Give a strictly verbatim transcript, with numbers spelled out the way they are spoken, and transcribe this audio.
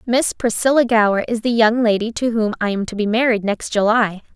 Miss Priscilla Gower is the young lady to whom I am to be married next July.